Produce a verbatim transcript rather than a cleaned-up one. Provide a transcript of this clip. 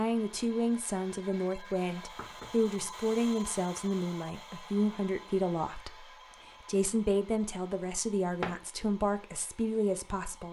The two winged sons of the north wind, who were disporting themselves in the moonlight a few hundred feet aloft. Jason bade them tell the rest of the Argonauts to embark as speedily as possible,